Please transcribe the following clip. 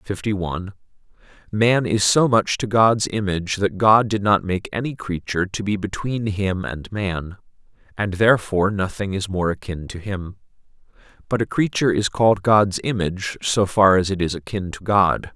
51. Man is so much to God's image that God did not make any creature to be between him and man, and therefore nothing is more akin to him. But a creature is called God's image so far as it is akin to God.